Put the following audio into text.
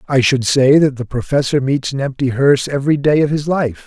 I should say that the professor meets an empty hearse every day of his life.